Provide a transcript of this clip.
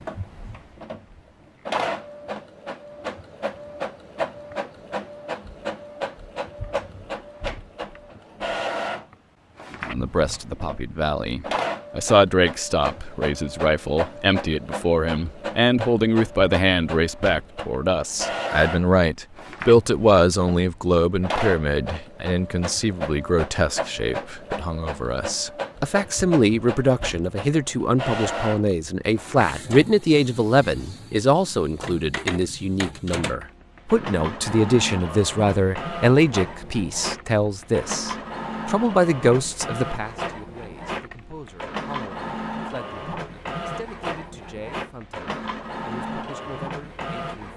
On the breast of the poppied valley, I saw Drake stop, raise his rifle, empty it before him, and holding Ruth by the hand, race back toward us. I had been right. Built it was, only of globe and pyramid, an inconceivably grotesque shape that hung over us. A facsimile reproduction of a hitherto unpublished Polonaise in A-flat, written at the age of 11, is also included in this unique number. Footnote to the edition of this rather elegiac piece tells this. Troubled by the ghosts of the past he had raised, the composer, Apollo, fled the apartment. It's dedicated to J. Fontaine and was published November